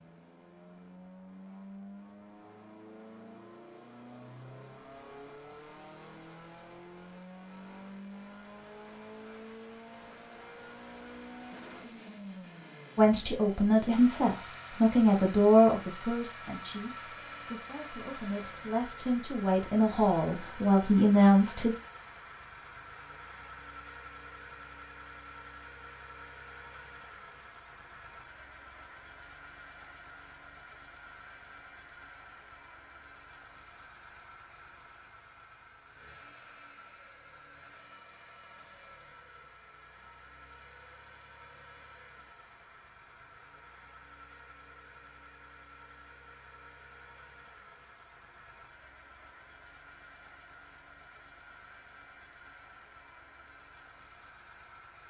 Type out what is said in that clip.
Went to open it himself, knocking at the door of the first and chief. The slave who opened it left him to wait in a hall while he announced his